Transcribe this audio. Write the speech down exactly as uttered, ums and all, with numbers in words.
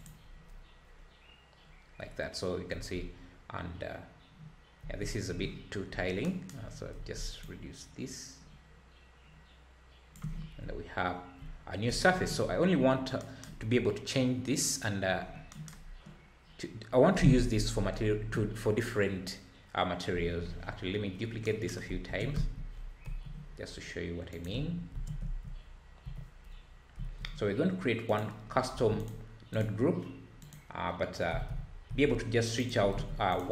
like that. So you can see, and uh, yeah, this is a bit too tiling, uh, so just reduce this, and then we have a new surface. So I only want to, to be able to change this, and uh, to, I want to use this for material to for different uh, materials. Actually, let me duplicate this a few times just to show you what I mean. So we're going to create one custom node group, uh, but uh, be able to just switch out uh,